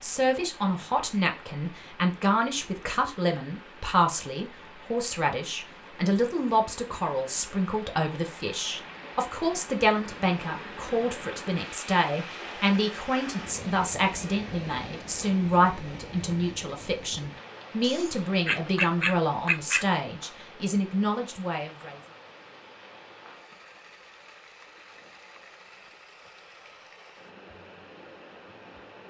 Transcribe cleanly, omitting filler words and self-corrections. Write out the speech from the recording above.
Serve it on a hot napkin and garnish with cut lemon, parsley, horseradish, and a little lobster coral sprinkled over the fish. Of course, the gallant banker called for it the next day, and the acquaintance thus accidentally made soon ripened into mutual affection. Merely to bring a big umbrella on the stage is an acknowledged way of raising.